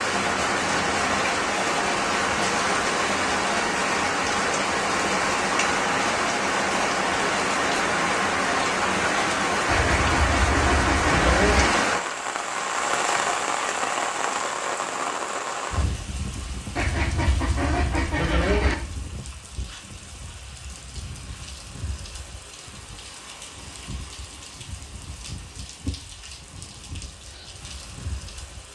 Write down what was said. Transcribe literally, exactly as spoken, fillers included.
(no speech)